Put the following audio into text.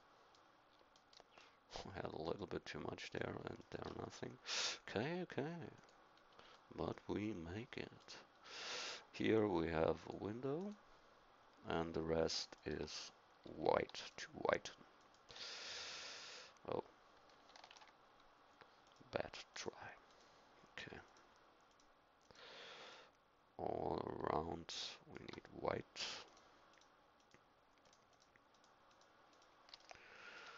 I had a little bit too much there and there nothing. Okay, but we make it. Here we have a window, and the rest is white to whiten. Oh, bad try. Okay. All around we need white.